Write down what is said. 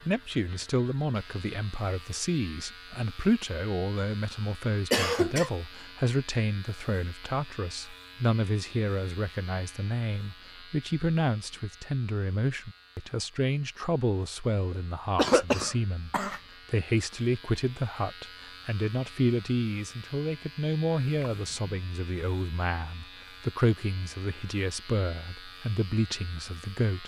Neptune is still the monarch of the Empire of the Seas, and Pluto, although metamorphosed into the devil, has retained the throne of Tartarus. None of his hearers recognized the name, which he pronounced with tender emotion. A strange trouble swelled in the hearts of the seamen. They hastily quitted the hut, and did not feel at ease until they could no more hear the sobbings of the old man, the croakings of the hideous bird, and the bleatings of the goat.